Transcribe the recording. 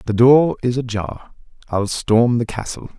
The door is ajar. I'll storm the castle.